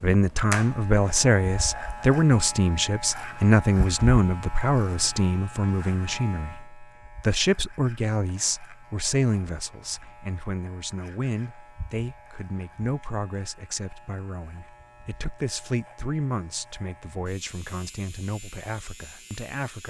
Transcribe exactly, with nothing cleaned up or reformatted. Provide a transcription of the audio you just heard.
In the time of Belisarius, there were no steamships, and nothing was known of the power of steam for moving machinery. The ships or galleys were sailing vessels, and when there was no wind, they could make no progress except by rowing. It took this fleet three months to make the voyage from Constantinople to Africa, and to Africa